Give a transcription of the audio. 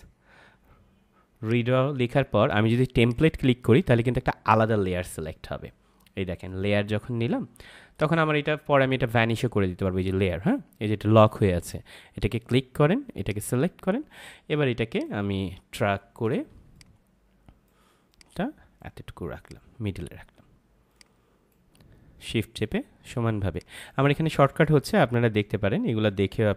Redraw লেখার পর আমি যদি টেমপ্লেট ক্লিক করি তাহলে কিন্তু একটা আলাদা লেয়ার সিলেক্ট হবে। এই দেখেন লেয়ার যখন নিলাম তখন আমার এটা পরে আমি এটা ভ্যানিশও করে দিতে পারবো। এই যে লেয়ার, হ্যাঁ, এই যে এটা লক হয়ে আছে, এটাকে ক্লিক করেন, এটাকে সিলেক্ট করেন, এবার এটাকে আমি ট্র্যাক করে এটা এতটুকু রাখলাম, মিডলে রাখলাম, শিফট চেপে সমানভাবে। আমার এখানে শর্টকাট হচ্ছে, আপনারা দেখতে পারেন, এগুলো দেখেও